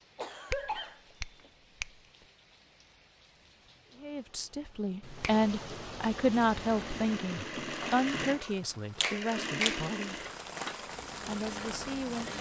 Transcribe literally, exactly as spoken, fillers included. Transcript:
Behaved stiffly, and I could not help thinking, uncourteously to the rest of the party. And as the sea went